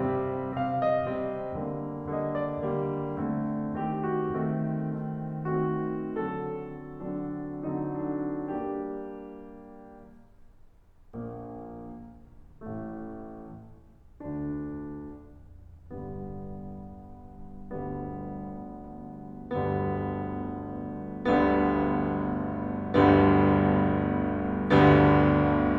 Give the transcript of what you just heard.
(no speech)